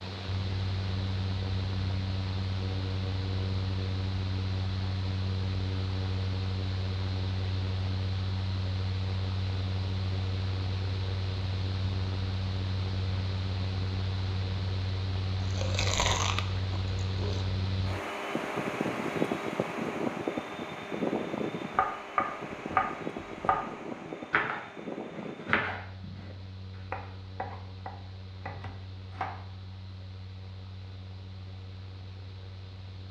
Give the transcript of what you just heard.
(no speech)